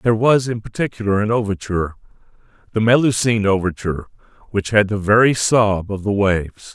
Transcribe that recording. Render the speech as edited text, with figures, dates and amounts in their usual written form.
There was, in particular, an overture, the Melusine Overture, which had the very sob of the waves.